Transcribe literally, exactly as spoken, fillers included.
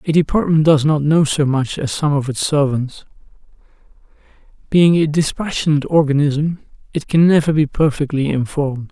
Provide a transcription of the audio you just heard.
A department does not know so much as some of its servants. Being a dispassionate organism, it can never be perfectly informed.